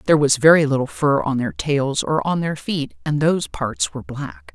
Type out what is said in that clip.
There was very little fur on their tails or on their feet, and those parts were black.